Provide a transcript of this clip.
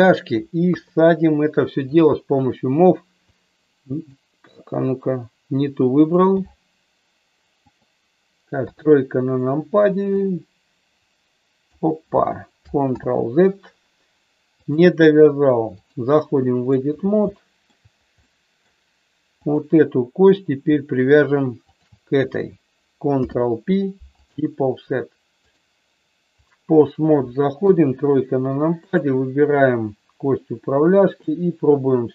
И садим это все дело с помощью мов. Так, а ну-ка, не ту выбрал. Так, тройка на нампаде. Опа, Ctrl-Z. Не довязал. Заходим в Edit Mode. Вот эту кость теперь привяжем к этой. Ctrl-P и Offset. В Post Mode заходим, тройка на нампаде, выбираем кость управляшки и пробуем